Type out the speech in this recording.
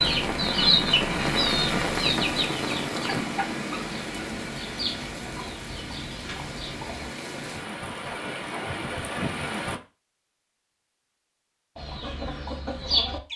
(no speech)